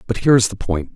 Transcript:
But here's the point.